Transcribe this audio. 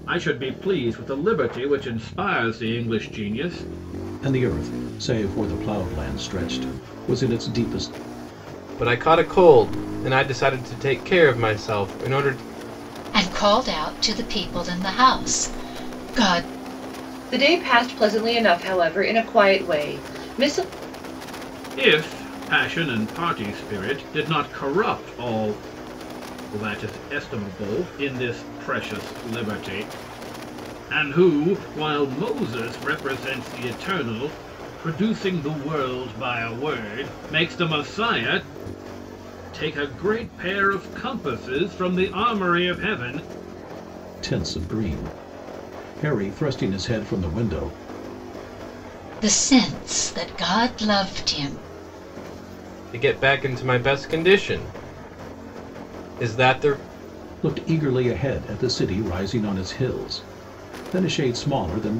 I should be pleased with the liberty which inspires the English genius. And the earth, save where the plowed land stretched, was in its deepest. But I caught a cold, and I decided to take care of myself in order to... And called out to the people in the house, God. The day passed pleasantly enough, however, in a quiet way. If passion and party spirit did not corrupt all that is estimable in this precious liberty, and who, while Moses represents the eternal, producing the world by a word, makes the Messiah take a great pair of compasses from the armory of heaven. Tints of green. Harry thrusting his head from the window. The sense that God loved him. To get back into my best condition. Is that the... Looked eagerly ahead at the city rising on its hills, then a shade smaller than